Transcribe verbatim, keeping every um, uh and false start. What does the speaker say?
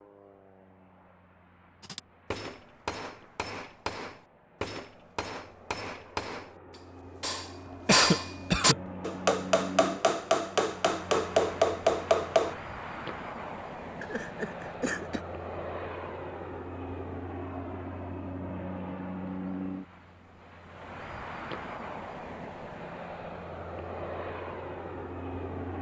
(no speech)